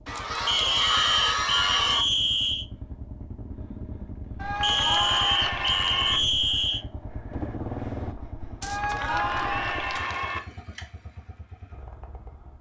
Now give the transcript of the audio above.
(no speech)